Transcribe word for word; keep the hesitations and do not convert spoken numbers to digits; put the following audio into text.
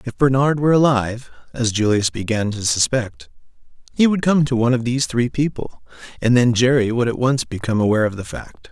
If Bernard were alive, as Julius began to suspect, he would come to one of these three people, and then Jerry would at once become aware of the fact.